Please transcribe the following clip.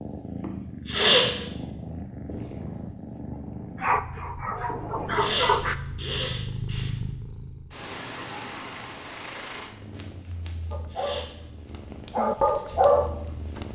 (no speech)